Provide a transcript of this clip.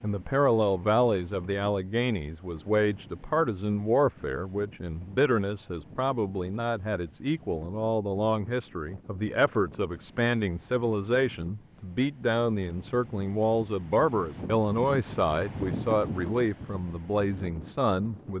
In the parallel valleys of the Alleghanies was waged a partisan warfare which in bitterness has probably not had its equal in all the long history of the efforts of expanding civilization to beat down the encircling walls of barbarism. Illinois side, we sought relief from the blazing sun with